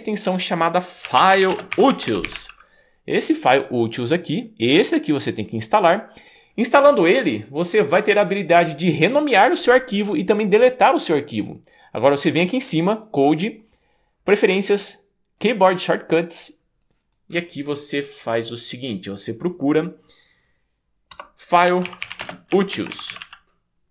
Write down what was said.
extensão chamada FileUtils. Esse FileUtils aqui, esse aqui você tem que instalar. Instalando ele, você vai ter a habilidade de renomear o seu arquivo e também deletar o seu arquivo. Agora você vem aqui em cima, Code, Preferências, Keyboard Shortcuts. E aqui você faz o seguinte, você procura FileUtils.